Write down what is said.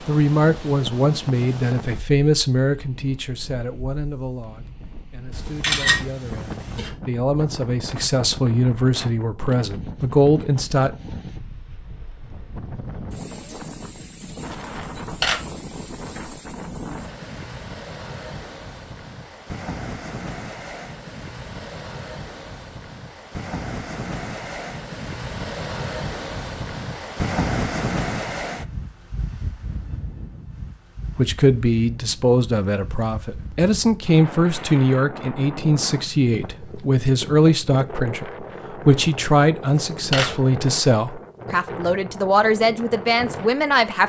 The remark was once made that if a famous American teacher sat at one end of a log and a student at the other end, the elements of a successful university were present. The gold and which could be disposed of at a profit. Edison came first to New York in 1868 with his early stock printer, which he tried unsuccessfully to sell. Craft loaded to the water's edge with advanced women, I've